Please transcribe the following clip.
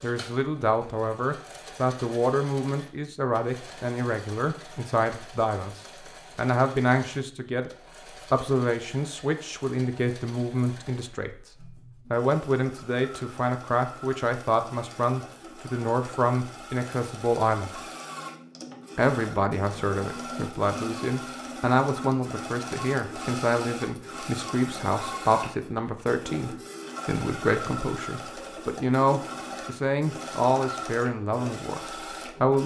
There is little doubt, however, that the water movement is erratic and irregular inside the islands, and I have been anxious to get observations which would indicate the movement in the strait. I went with him today to find a craft which I thought must run to the north from Inaccessible Island. Everybody has heard of it, replied Lucien, and I was one of the first to hear, since I lived in Miss Greaves' house opposite number 13, and with great composure. But you know, the saying, all is fair in love and war. I will